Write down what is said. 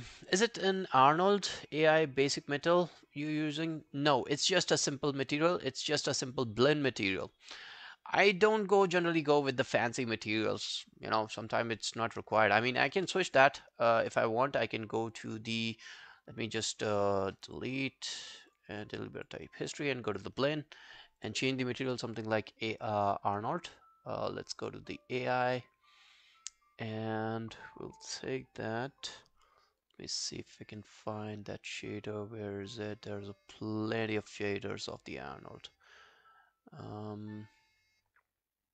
Is it an Arnold AI basic metal you're using? No, it's just a simple material. It's just a simple blend material. I don't generally go with the fancy materials. Sometimes it's not required. I mean, I can switch that if I want. I can go to the, let me just delete and a little bit of type history and go to the blend and change the material something like Arnold. Let's go to the AI and we'll take that. Let me see if I can find that shader. Where is it? There's plenty of shaders of the Arnold.